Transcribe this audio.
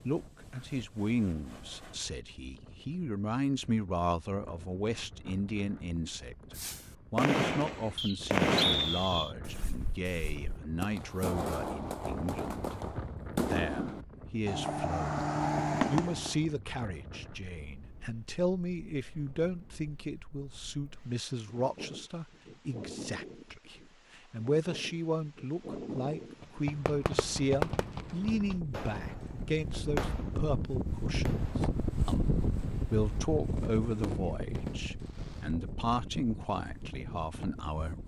"Look at his wings," said he. "He reminds me rather of a West Indian insect. One does not often see so large and gay a night rover in England. There, he is flown. You must see the carriage, Jane, and tell me if you don't think it will suit Mrs. Rochester exactly, and whether she won't look like Queen Boadicea leaning back against those purple cushions. We'll talk over the voyage." And departing quietly half an hour